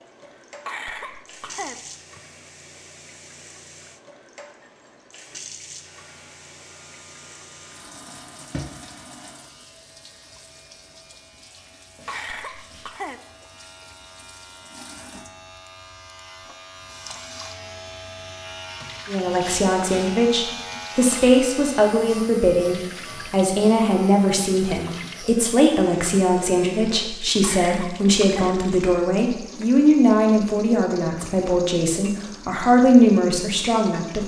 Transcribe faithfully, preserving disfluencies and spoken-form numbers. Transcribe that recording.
Alexei Alexandrovich, his face was ugly and forbidding, as Anna had never seen him. "It's late, Alexei Alexandrovich," she said, when she had gone through the doorway. "You and your nine and forty Argonauts, my bold Jason, are hardly numerous or strong enough to